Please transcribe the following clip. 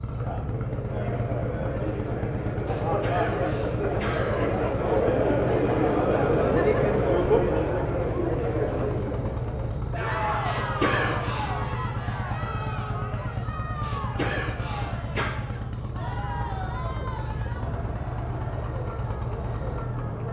(no speech)